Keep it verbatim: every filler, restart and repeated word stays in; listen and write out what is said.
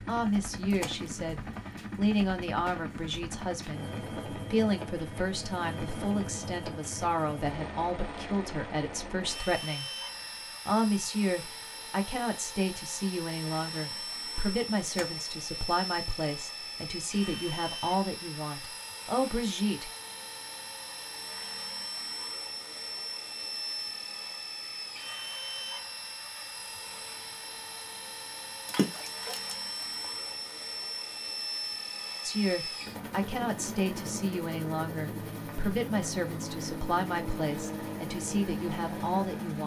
"Ah, monsieur," she said, leaning on the arm of Brigitte's husband, feeling for the first time the full extent of a sorrow that had all but killed her at its first threatening. "Ah, monsieur, I cannot stay to see you any longer. Permit my servants to supply my place, and to see that you have all that you want. Oh, Brigitte!" "Monsieur, I cannot stay to see you any longer. Permit my servants to supply my place, and to see that you have all that you want."